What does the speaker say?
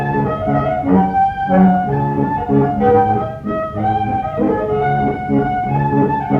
(no speech)